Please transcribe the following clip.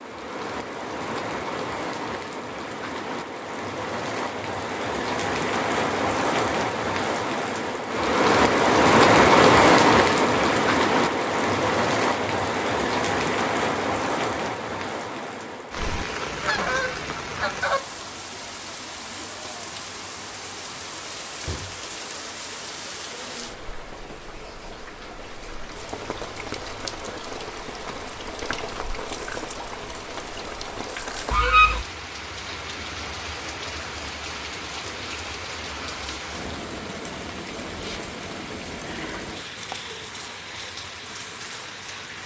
(no speech)